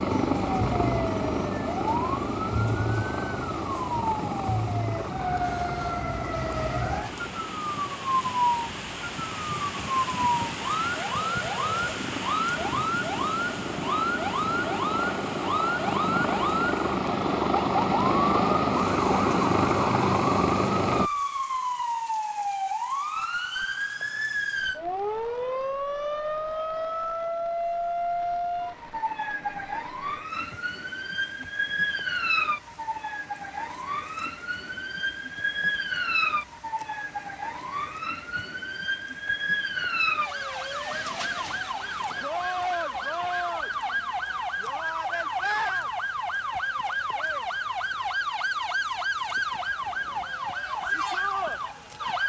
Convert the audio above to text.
(no speech)